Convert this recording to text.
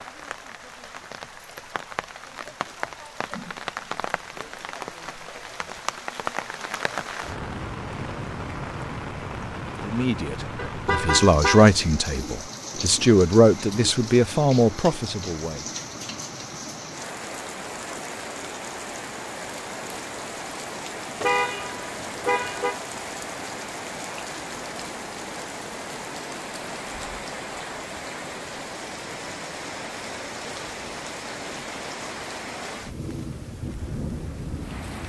Immediate of his large writing table, the steward wrote that this would be a far more profitable way.